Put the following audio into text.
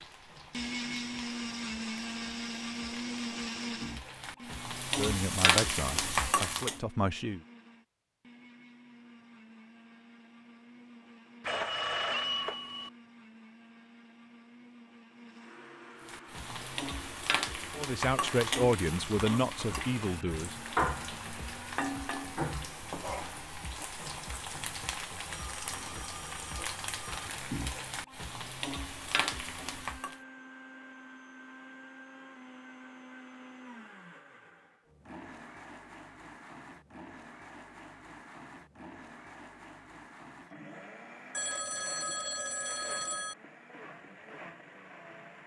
Burning up my bedside, I flicked off my shoe. For this outstretched audience were the knots of evildoers.